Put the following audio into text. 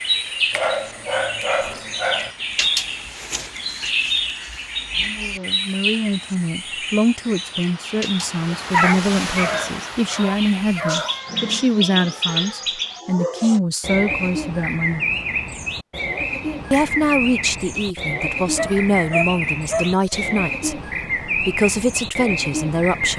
Marie Antoinette longed to expend certain sums for benevolent purposes, if she only had them, but she was out of funds, and the king was so close about money. We have now reached the evening that was to be known among them as the Night of Nights, because of its adventures and their upshot.